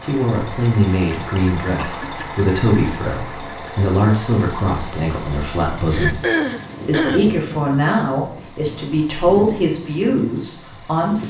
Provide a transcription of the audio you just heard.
She wore a plainly made green dress with a toby frill, and a large silver cross dangled on her flat bosom. Is eager for now is to be told his views on